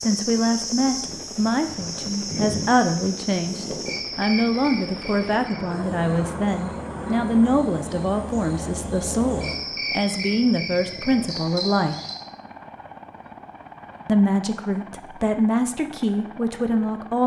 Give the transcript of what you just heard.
Since we last met, my fortune has utterly changed. I'm no longer the poor vagabond that I was then. Now the noblest of all forms is the soul, as being the first principle of life. The magic root, that master key which would unlock all